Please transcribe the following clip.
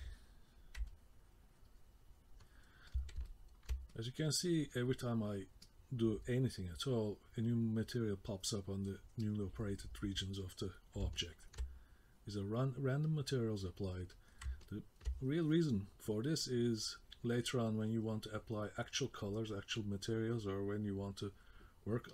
As you can see, every time I do anything at all, a new material pops up on the newly operated regions of the object. These are random materials applied. The real reason for this is later on when you want to apply actual colors, actual materials, or when you want to work